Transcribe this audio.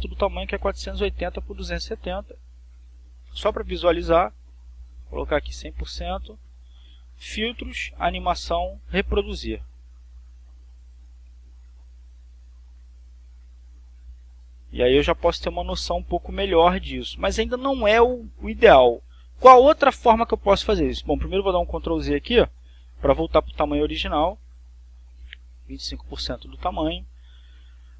do tamanho que é 480 por 270. Só para visualizar, vou colocar aqui 100%, filtros, animação, reproduzir. E aí eu já posso ter uma noção um pouco melhor disso, mas ainda não é o ideal. Qual a outra forma que eu posso fazer isso? Bom, primeiro vou dar um Ctrl Z aqui, para voltar para o tamanho original, 25% do tamanho.